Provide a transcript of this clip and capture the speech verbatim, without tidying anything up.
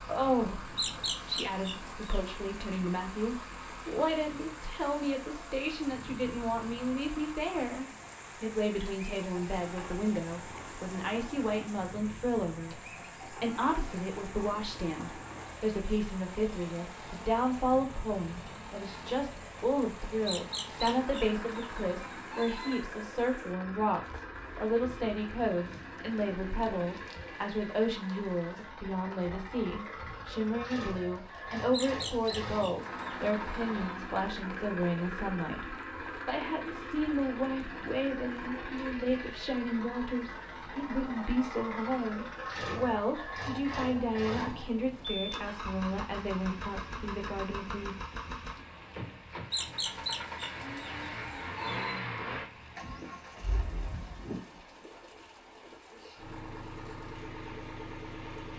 Oh," she added reproachfully, turning to Matthew, "why didn't you tell me at the station that you didn't want me and leave me there?" It lay between table and bed was the window, with an icy white muslin frill over it, and opposite it was the washstand. There's a piece in the fifth reader, "The Downfall of Poland," that is just full of thrills. Down at the base of the cliffs were heaps of surf-worn rocks, or little sandy coves inlaid with pebbles, as with ocean jewels. Beyond lay the sea, shimmering in blue, and over it soared the gulls, their pinions flashing silver in the sunlight. "If I hadn't seen the white wave in that clear lake of shining waters, it wouldn't be so hard." "Well, did you find Diana a kindred spirit?" asked Marilla, as they went up through the Garden of Grief.